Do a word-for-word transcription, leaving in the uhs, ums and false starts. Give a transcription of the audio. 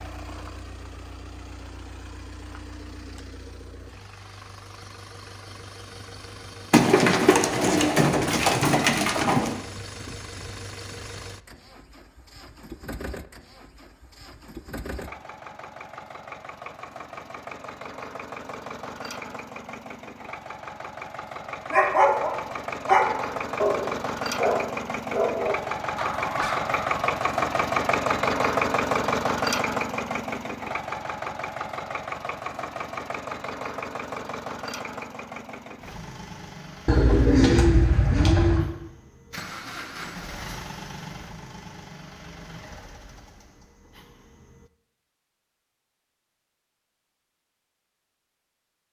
(no speech)